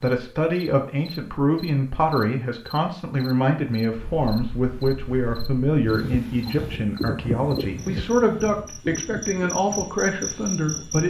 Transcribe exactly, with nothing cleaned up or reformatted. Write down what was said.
that a study of ancient Peruvian pottery has constantly reminded me of forms with which we are familiar in Egyptian archaeology. We sort of ducked, expecting an awful crash of thunder, but it